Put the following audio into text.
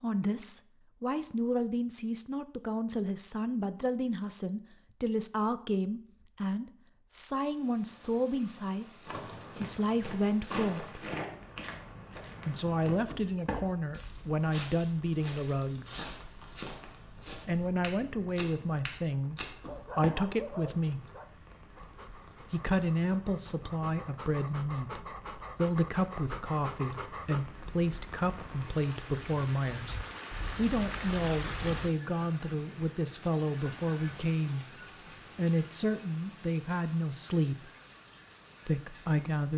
On this, wise Nur al-Din ceased not to counsel his son Badr al-Din Hasan till his hour came, and, sighing one sobbing sigh, his life went forth. And so I left it in a corner when I'd done beating the rugs. And when I went away with my things, I took it with me. He cut an ample supply of bread and meat, filled a cup with coffee, and placed cup and plate before Myers. We don't know what they've gone through with this fellow before we came, and it's certain they've had no sleep. Thick, I gather.